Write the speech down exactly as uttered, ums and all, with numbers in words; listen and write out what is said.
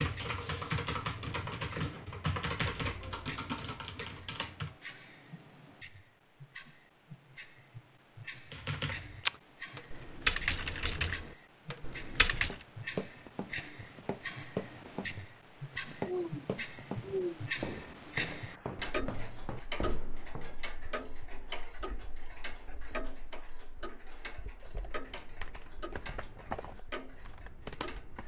(no speech)